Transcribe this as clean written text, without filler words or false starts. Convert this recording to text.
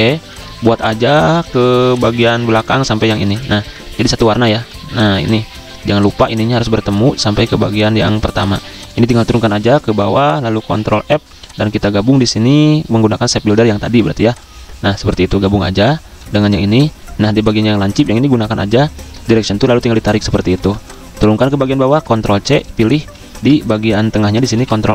buat aja ke bagian belakang sampai yang ini. Nah, jadi satu warna ya. Nah, ini jangan lupa ininya harus bertemu sampai ke bagian yang pertama. Ini tinggal turunkan aja ke bawah, lalu Ctrl F dan kita gabung di sini menggunakan shape builder yang tadi berarti ya. Nah, seperti itu, gabung aja dengan yang ini. Nah, di bagian yang lancip yang ini gunakan aja direction tool lalu tinggal ditarik seperti itu. Turunkan ke bagian bawah, Ctrl C, pilih di bagian tengahnya di sini Ctrl